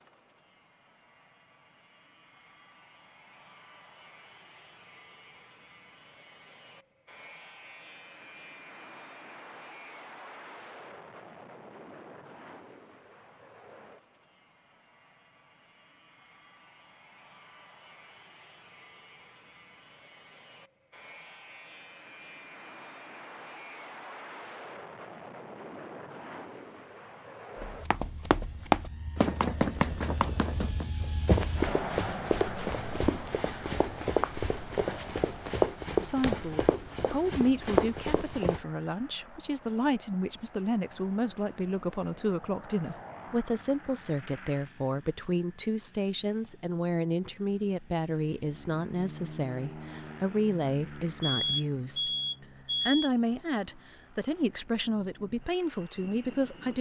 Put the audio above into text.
Sideboard. Cold meat will do capitally for a lunch, which is the light in which Mr. Lennox will most likely look upon a 2 o'clock dinner. With a simple circuit, therefore, between 2 stations and where an intermediate battery is not necessary, a relay is not used. And I may add that any expression of it would be painful to me because I do